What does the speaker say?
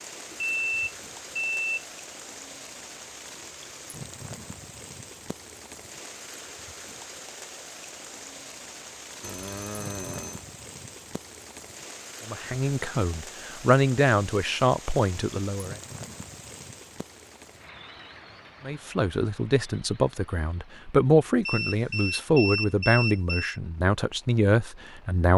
A hanging cone running down to a sharp point at the lower end. It may float a little distance above the ground, but more frequently it moves forward with a bounding motion, now touching the earth and now